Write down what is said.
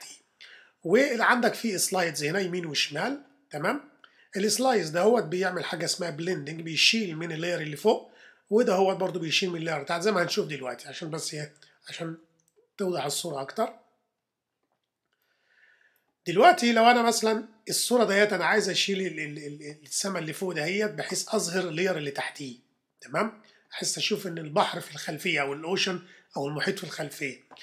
وعندك فيه سلايدز هنا يمين وشمال. تمام. السلايز دهوت بيعمل حاجه اسمها بلندنج، بيشيل من اللاير اللي فوق، وده هو برضو بيشيل من اللاير بتاعت زي ما هنشوف دلوقتي، عشان بس عشان توضح الصوره اكتر. دلوقتي لو انا مثلا الصوره ديت انا عايز اشيل السما اللي فوق دهيت بحيث اظهر اللاير اللي تحتيه. تمام. احس اشوف ان البحر في الخلفيه او الاوشن او المحيط في الخلفيه.